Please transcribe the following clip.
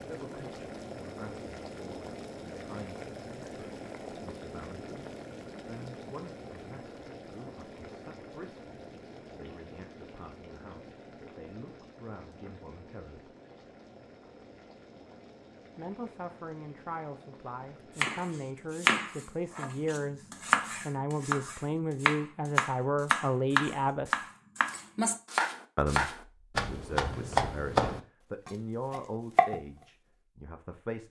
Little picture. One of the lads grew up with such brisk. They were in the act of passing the house, but they looked round involuntarily. Mental suffering and trial supply, in some natures, replaces years, and I will be as plain with you as if I were a lady abbess. Madam, observed with severity, that in your old age you have the face